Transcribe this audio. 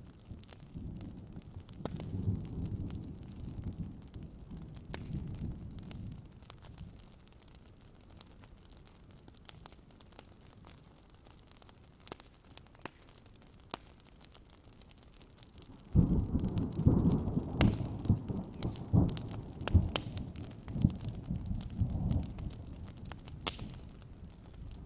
(no speech)